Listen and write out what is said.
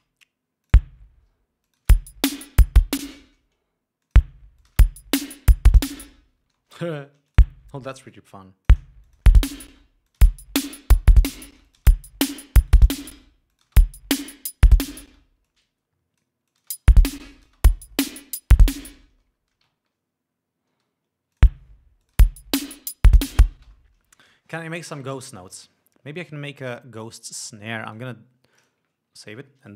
Oh, that's really fun. Can I make some ghost notes? Maybe I can make a ghost snare. I'm gonna save it and